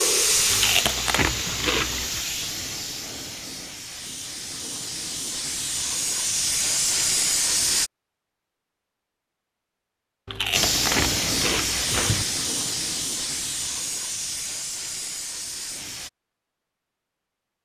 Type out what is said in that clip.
(no speech)